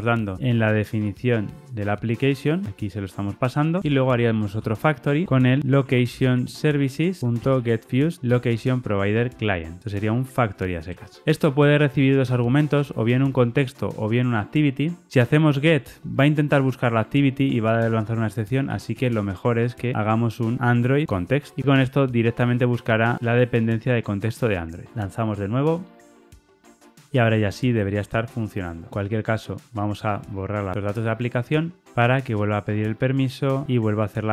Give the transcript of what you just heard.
dando en la definición de la application, aquí se lo estamos pasando, y luego haríamos otro factory con el location services.getFuse location provider client. Esto sería un factory a secas. Esto puede recibir dos argumentos, o bien un contexto o bien una activity. Si hacemos get, va a intentar buscar la activity y va a lanzar una excepción, así que lo mejor es que hagamos un Android context y con esto directamente buscará la dependencia de contexto de Android. Lanzamos de nuevo. Y ahora ya sí debería estar funcionando. En cualquier caso, vamos a borrar los datos de aplicación para que vuelva a pedir el permiso y vuelva a hacer la